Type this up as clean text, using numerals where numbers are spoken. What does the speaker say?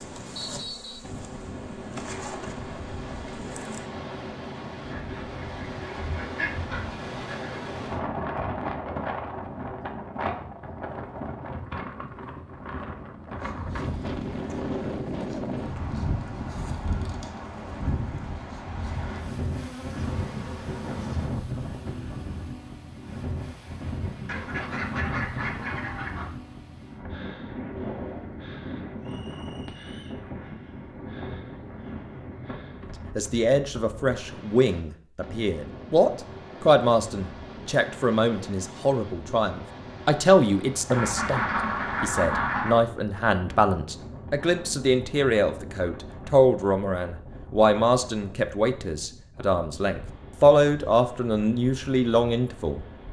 As the edge of a fresh wing appeared. "What?" cried Marston, checked for a moment in his horrible triumph. "I tell you, it's a mistake," he said, knife and hand balanced. A glimpse of the interior of the coat told Romoran why Marston kept waiters at arm's length. Followed, after an unusually long interval,